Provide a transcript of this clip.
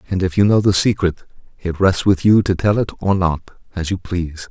And if you know the secret, it rests with you to tell it or not, as you please.